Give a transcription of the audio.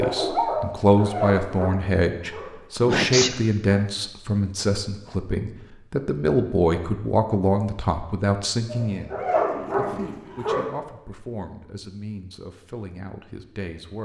enclosed by a thorn hedge, so shapely and dense from incessant clipping that the mill boy could walk along the top without sinking in, a feat which he often performed as a means of filling out his day's work.